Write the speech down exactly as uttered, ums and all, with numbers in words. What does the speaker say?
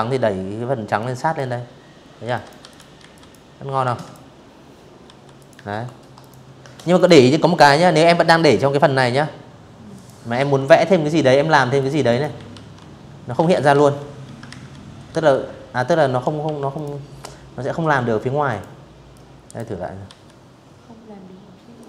Trắng thì đẩy cái phần trắng lên sát lên đây. Thấy chưa? Rất ngon không? Đấy. Nhưng mà có để ý có một cái nhá, nếu em vẫn đang để trong cái phần này nhá, mà em muốn vẽ thêm cái gì đấy, em làm thêm cái gì đấy này, nó không hiện ra luôn. Tức là à tức là nó không không nó không nó sẽ không làm được phía ngoài. Đây thử lại. Không làm được.